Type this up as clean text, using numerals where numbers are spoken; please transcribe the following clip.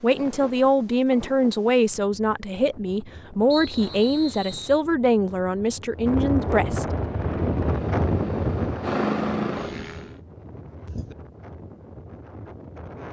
Wait until the old demon turns away so's not to hit me. 'Mord, he aims at a silver dangler on Mr. Injun's breast.